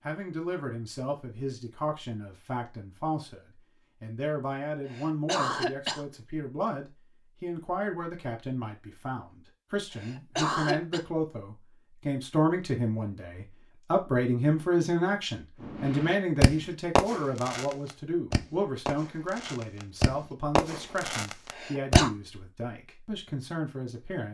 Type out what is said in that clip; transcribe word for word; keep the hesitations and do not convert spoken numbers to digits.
having delivered himself of his decoction of fact and falsehood, and thereby added one more to the exploits of Peter Blood, he inquired where the captain might be found. Christian, who commanded the Clotho, came storming to him one day, upbraiding him for his inaction, and demanding that he should take order about what was to do. Wolverstone congratulated himself upon the discretion he had used with Dyke. He was concerned for his appearance,